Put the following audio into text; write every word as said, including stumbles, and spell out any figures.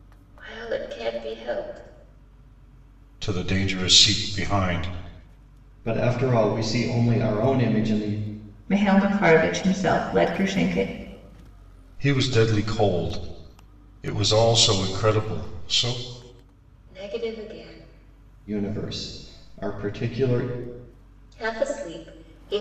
Well, it can't be helped. To the dangerous seat behind. But after all, we see only our own image in the... Mikhail Makarovich himself led Grushenka. He was deadly cold. It was all so incredible, so... Negative again. Universe. Our particular... Half asleep.